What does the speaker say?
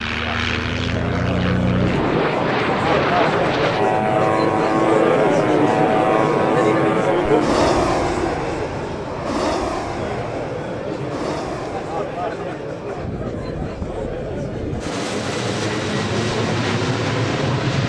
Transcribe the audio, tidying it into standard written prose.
(no speech)